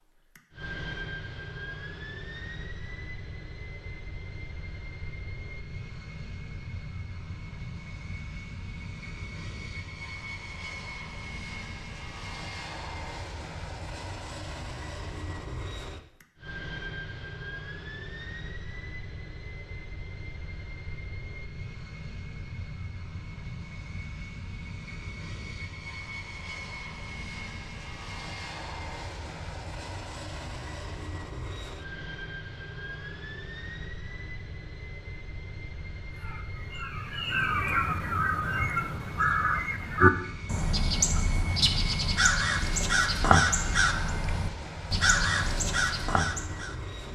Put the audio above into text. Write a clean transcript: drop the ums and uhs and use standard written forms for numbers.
(no speech)